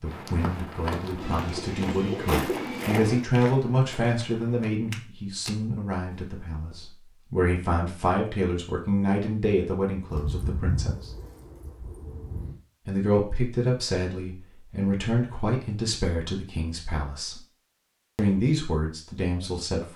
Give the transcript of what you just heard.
The wind gladly promised to do what he could, and as he traveled much faster than the maiden, he soon arrived at the palace, where he found 5 tailors working night and day at the wedding clothes of the princess. And the girl picked it up sadly and returned quite in despair to the king's palace. Hearing these words, the damsel set